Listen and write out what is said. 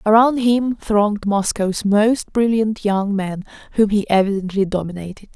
Around him thronged Moscow's most brilliant young men, whom he evidently dominated.